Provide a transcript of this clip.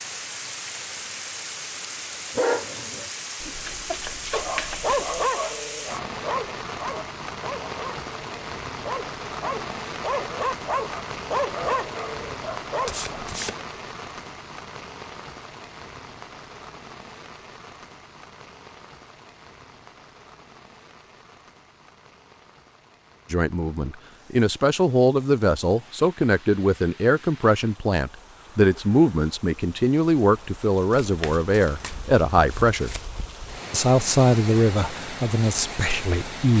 Joint movement. In a special hold of the vessel, so connected with an air compression plant, that its movements may continually work to fill a reservoir of air at a high pressure. The south side of the river have an especially